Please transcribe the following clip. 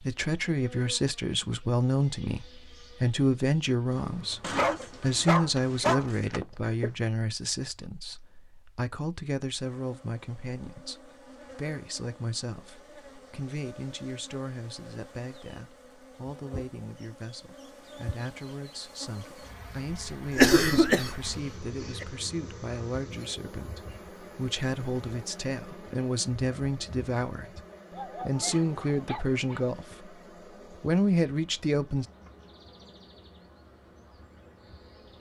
The treachery of your sisters was well known to me, and to avenge your wrongs, as soon as I was liberated by your generous assistance, I called together several of my companions, berries like myself, conveyed into your storehouses at Baghdad all the lading of your vessel, and afterwards sunk it. I instantly arose and perceived that it was pursued by a larger serpent, which had hold of its tail, and was endeavoring to devour it, and soon cleared the Persian Gulf. When we had reached the open